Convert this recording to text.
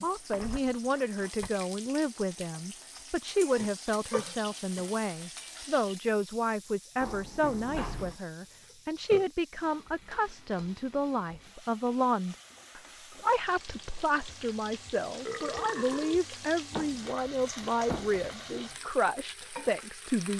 Often he had wanted her to go and live with them, but she would have felt herself in the way, though Joe's wife was ever so nice with her, and she had become accustomed to the life of a laundress. I have to plaster myself, for I believe every one of my ribs is crushed, thanks to the